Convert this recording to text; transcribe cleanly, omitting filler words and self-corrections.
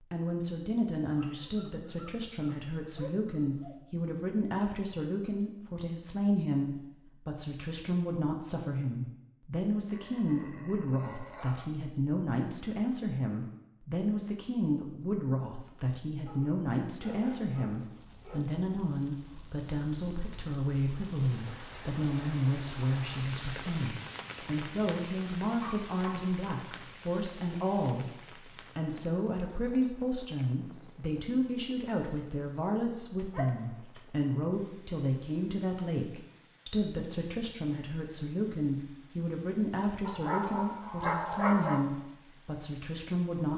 And when Sir Dinadan understood that Sir Tristram had hurt Sir Lucan, he would have ridden after Sir Lucan for to have slain him, but Sir Tristram would not suffer him. Then was the king wood-wroth that he had no knights to answer him. And then anon the damsel picked her away privily, that no man wist where she was become. And so King Mark was armed in black, horse and all. And so at a privy postern they two issued out with their varlets with them, and rode till they came to that lake. Stood that Sir Tristram had hurt Sir Lucan, he would have ridden after Sir Lucan for to have slain him, but Sir Tristram would not